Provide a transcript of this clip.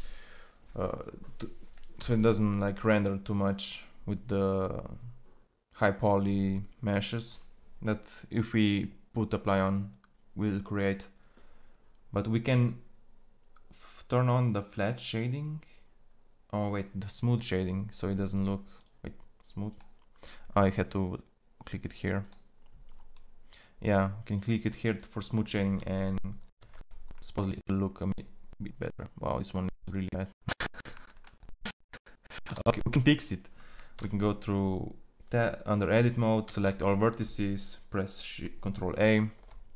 so it doesn't like render too much with the high poly meshes that if we put apply on will create. But we can turn on the flat shading. Oh wait, the smooth shading, so it doesn't look like smooth. I had to click it here. Yeah, you can click it here for smooth shading and supposedly it will look a bit better. Wow, this one is really bad. Okay, we can fix it. We can go through that under edit mode, select all vertices, press Ctrl A,